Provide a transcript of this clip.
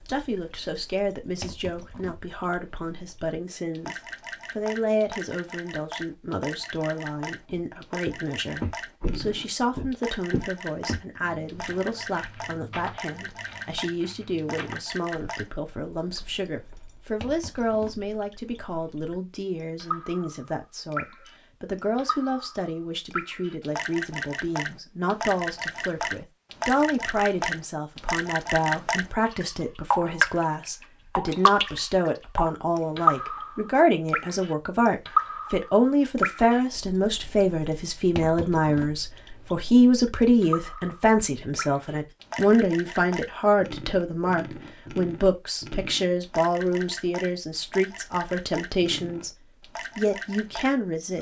Duffy looked so scared that Mrs. Joe could not be hard upon his budding sins, for they lay at his over-indulgent mother's door-line in a great measure. So she softened the tone of her voice, and added, with a little slap on the fat hand, as she used to do when it was small enough to pilfer lumps of sugar: "Frivolous girls may like to be called little dears and things of that sort, but the girls who love study wish to be treated like reasonable beings, not dolls to flirt with." Dolly prided himself upon that bow, and practised it before his glass, but did not bestow it upon all alike, regarding it as a work of art, fit only for the fairest and most favoured of his female admirers, for he was a pretty youth and fancied himself in it. "Wonder you find it hard to toe the mark, when books, pictures, ballrooms, theatres, and streets offer temptations, yet you can resist.